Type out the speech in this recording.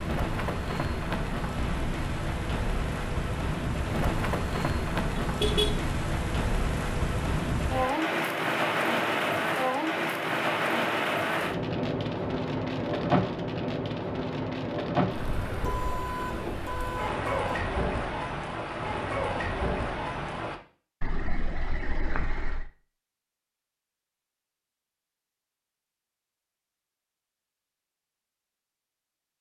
(no speech)